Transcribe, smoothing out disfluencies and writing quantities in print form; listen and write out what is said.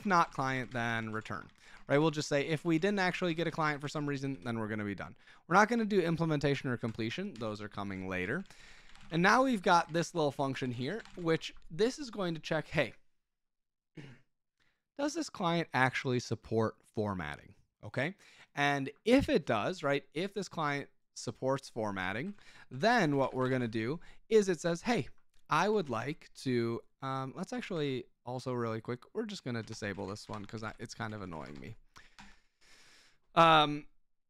not client, then return, right? We'll just say if we didn't actually get a client for some reason, then we're going to be done. We're not going to do implementation or completion. Those are coming later. And now we've got this little function here, which this is going to check, hey, does this client actually support formatting? Okay. And if it does, right, if this client supports formatting, then what we're going to do is it says, hey, I would like to, let's actually also really quick, we're just going to disable this one because it's kind of annoying me.